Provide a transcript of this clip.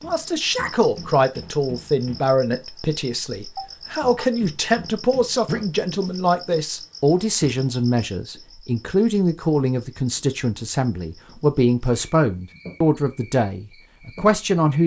"Master Shackle!" cried the tall thin baronet piteously. "How can you tempt a poor suffering gentleman like this?" All decisions and measures, including the calling of the Constituent Assembly, were being postponed. The order of the day, a question on whose